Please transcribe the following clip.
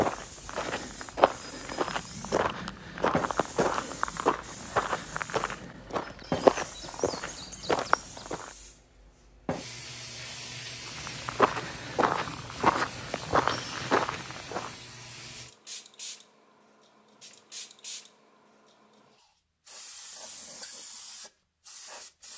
(no speech)